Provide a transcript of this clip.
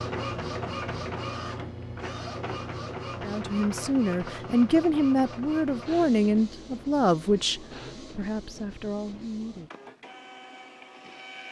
down to him sooner and given him that word of warning and of love which perhaps after all he needed.